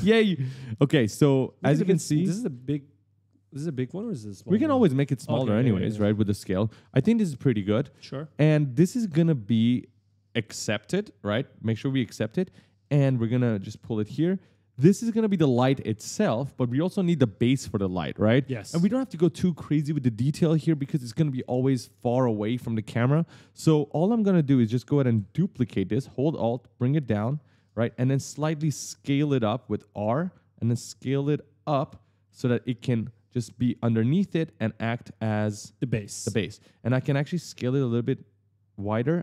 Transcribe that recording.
Yay. Okay, so as you can see, this is a big one, or is this small? We can always make it smaller anyways, right, with the scale. I think this is pretty good. Sure. And this is going to be accepted, right? Make sure we accept it. And we're going to just pull it here. This is going to be the light itself, but we also need the base for the light, right? Yes. And we don't have to go too crazy with the detail here because it's going to be always far away from the camera. So all I'm going to do is just go ahead and duplicate this, hold Alt, bring it down, right? And then slightly scale it up with R, and then scale it up so that it can just be underneath it and act as the base. And I can actually scale it a little bit wider